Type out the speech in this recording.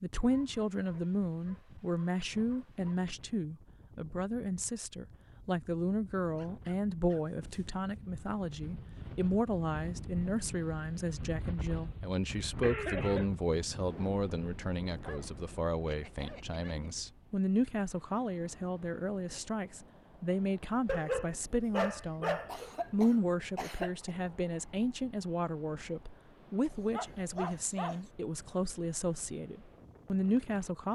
The twin children of the moon were Mashu and Mashtu, a brother and sister, like the lunar girl and boy of Teutonic mythology, immortalized in nursery rhymes as Jack and Jill. And when she spoke, the golden voice held more than returning echoes of the faraway faint chimings. When the Newcastle colliers held their earliest strikes, they made compacts by spitting on a stone. Moon worship appears to have been as ancient as water worship, with which, as we have seen, it was closely associated. When the Newcastle